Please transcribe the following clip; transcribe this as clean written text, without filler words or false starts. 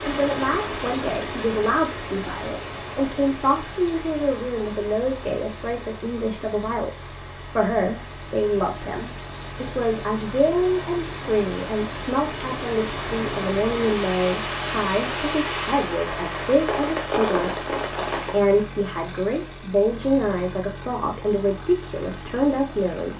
And when at last one day he was allowed to see Violet, and came softly into her room with a nosegay of fragrant English double violets. For her, they loved them. It was as warm and free, and smelt as the lips tree of a morning in May, high as his head was as big as a cigarette, and he had great bulging eyes like a frog, and a ridiculous turned-up nose.